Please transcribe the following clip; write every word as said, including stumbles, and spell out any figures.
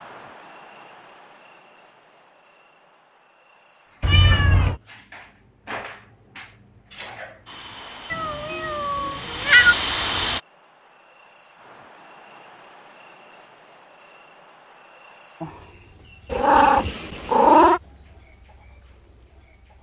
(no speech)